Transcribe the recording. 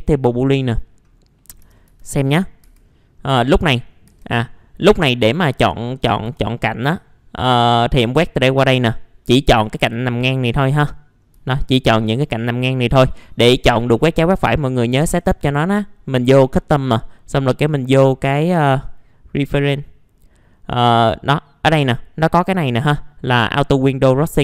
table boolean nè. Xem nhé. Lúc này để mà chọn cạnh đó thì em quét từ đây qua đây nè, chỉ chọn cái cạnh nằm ngang này thôi ha. Đó, chỉ chọn những cái cạnh nằm ngang này thôi. Để chọn được quét trái quét phải, mọi người nhớ setup cho nó đó. Mình vô custom nè, xong rồi cái mình vô cái reference. Đó, ở đây nè, nó có cái này nè ha, là auto window rossing.